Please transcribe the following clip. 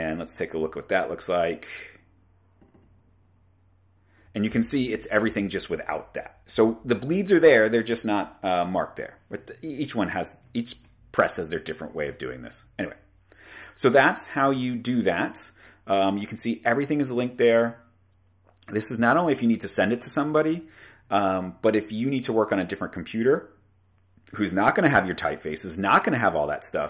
And let's take a look what that looks like. And you can see it's everything just without that. So the bleeds are there, they're just not marked there. But each press has their different way of doing this. Anyway, so that's how you do that. You can see everything is linked there. This is not only if you need to send it to somebody, but if you need to work on a different computer who's not going to have your typeface, is not going to have all that stuff,